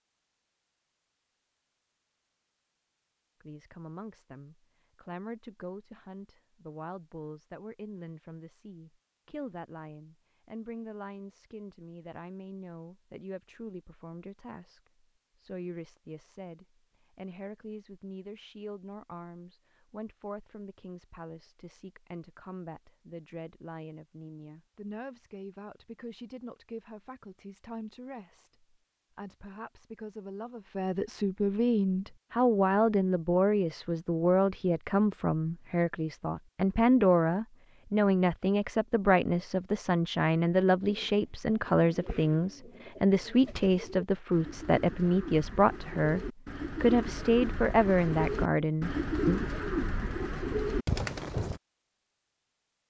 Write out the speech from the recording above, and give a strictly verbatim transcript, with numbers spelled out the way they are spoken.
Please come amongst them, clamored to go to hunt the wild bulls that were inland from the sea. Kill that lion, and bring the lion's skin to me, that I may know that you have truly performed your task." So Eurystheus said, and Heracles, with neither shield nor arms, went forth from the king's palace to seek and to combat the dread lion of Nemea. The nerves gave out because she did not give her faculties time to rest, and perhaps because of a love affair that supervened. How wild and laborious was the world he had come from, Heracles thought, and Pandora, knowing nothing except the brightness of the sunshine and the lovely shapes and colors of things, and the sweet taste of the fruits that Epimetheus brought to her, could have stayed forever in that garden.